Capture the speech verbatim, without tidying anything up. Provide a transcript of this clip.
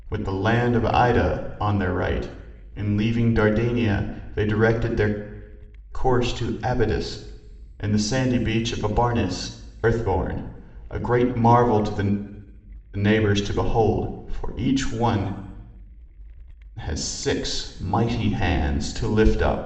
with the land of Ida on their right. In leaving Dardania, they directed their course to Abydus, and the sandy beach of Abarnus, earthborn, a great marvel to the, the neighbors to behold, for each one has six mighty hands to lift up